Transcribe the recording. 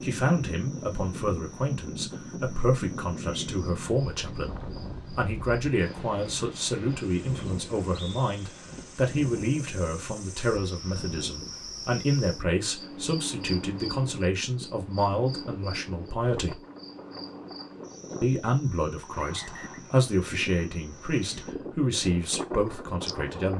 She found him, upon further acquaintance, a perfect contrast to her former chaplain, and he gradually acquired such salutary influence over her mind that he relieved her from the terrors of Methodism, and in their place substituted the consolations of mild and rational piety. The and blood of Christ, as the officiating priest who receives both consecrated elements.